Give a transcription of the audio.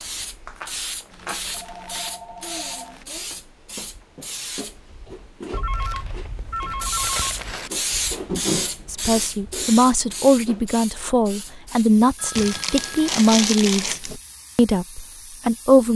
Percy, the mass had already begun to fall, and the nuts lay thickly among the leaves, made up an overwhelming